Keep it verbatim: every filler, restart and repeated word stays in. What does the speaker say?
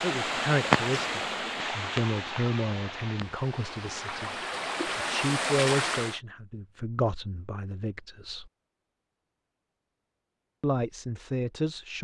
Pretty characteristic of the general turmoil attending the conquest of the city, the chief railway station had been forgotten by the victors. Lights in theatres,